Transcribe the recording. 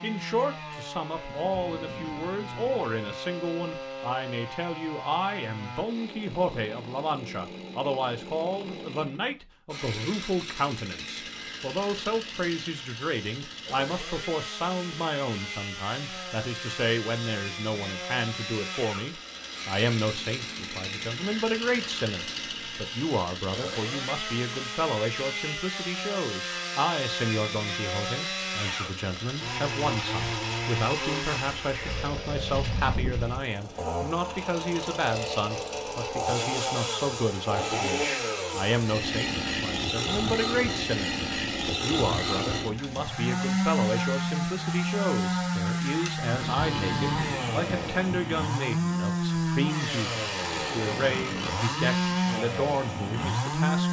In short, to sum up all in a few words, or in a single one, I may tell you I am Don Quixote of La Mancha, otherwise called the Knight of the Rueful Countenance. For though self-praise is degrading, I must perforce sound my own sometime, that is to say, when there is no one at hand to do it for me. I am no saint, replied the gentleman, but a great sinner. But you are, brother, for you must be a good fellow, as your simplicity shows. I, Senor Don Quixote, answered the gentleman, have one son, without whom perhaps I should count myself happier than I am, not because he is a bad son, but because he is not so good as I could wish. I am no saint, replied the gentleman, but a great sinner. But you are, brother, for you must be a good fellow, as your simplicity shows. There is, as I take it, like a tender young maiden of supreme beauty, to array, bedeck, and adorn whom is the task